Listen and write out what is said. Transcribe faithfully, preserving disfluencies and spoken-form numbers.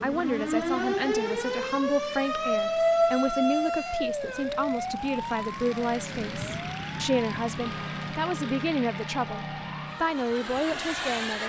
I wondered as I saw him enter with such a humble, frank air, and with a new look of peace that seemed almost to beautify the brutalized face. She and her husband, that was the beginning of the trouble. Finally the boy went to his grandmother,